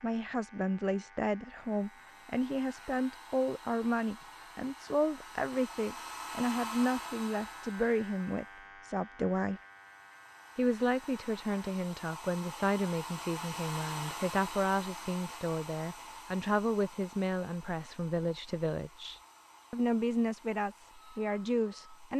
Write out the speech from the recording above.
My husband lays dead at home, and he has spent all our money and sold everything, and I have nothing left to bury him with," sobbed the wife. He was likely to return to Hintock when the cider-making season came round, his apparatus being stored there, and travel with his mill and press from village to village. "You have no business with us. We are Jews, and